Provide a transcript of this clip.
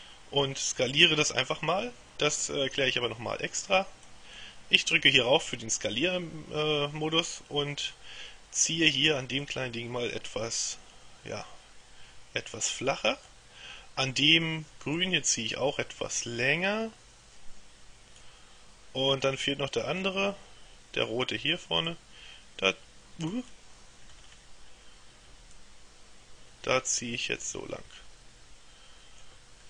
und skaliere das einfach mal. Das erkläre ich aber nochmal extra. Ich drücke hier rauf für den Skaliermodus und ziehe hier an dem kleinen Ding mal etwas flacher. An dem Grün hier ziehe ich auch etwas länger. Und dann fehlt noch der andere, der rote hier vorne. Da ziehe ich jetzt so lang.